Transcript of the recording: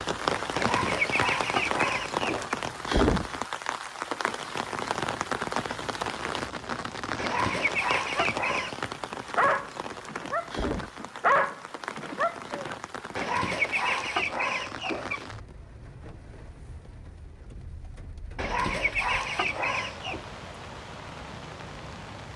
(no speech)